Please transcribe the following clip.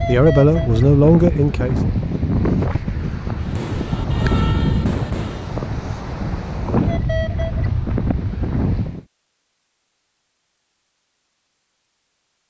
The Arabella was no longer encased.